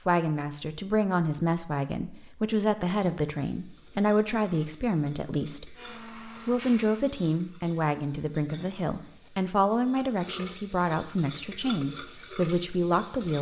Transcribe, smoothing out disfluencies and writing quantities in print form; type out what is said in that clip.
wagon master to bring on his mess wagon, which was at the head of the train, and I would try the experiment at least. Wilson drove the team and wagon to the brink of the hill, and following my directions he brought out some extra chains, with which we locked the wheels